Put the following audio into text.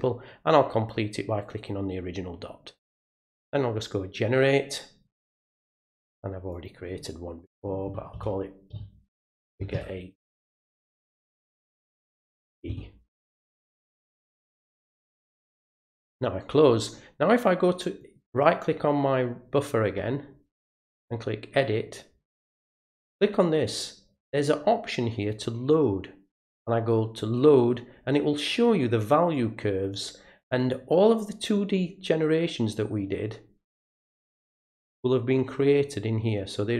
simple, and I'll complete it by clicking on the original dot. Then I'll just go generate, and I've already created one before, but I'll call it figure 8E. Now I close. Now if I go to right click on my buffer again and click edit, click on this, there's an option here to load, and I go to load and it will show you the value curves, and all of the 2D generations that we did will have been created in here. So